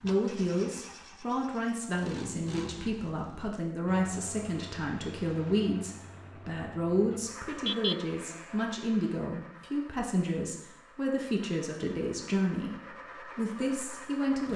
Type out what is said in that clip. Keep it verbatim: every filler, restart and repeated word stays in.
Low hills, broad rice valleys in which people are puddling the rice a second time to kill the weeds, bad roads, pretty villages, much indigo, few passengers were the features of the day's journey. With this, he went away.